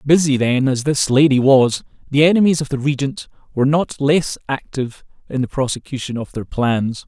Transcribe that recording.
Busy then as this lady was, the enemies of the regent were not less active in the prosecution of their plans.